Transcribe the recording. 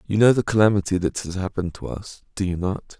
You know the calamity that has happened to us, do you not?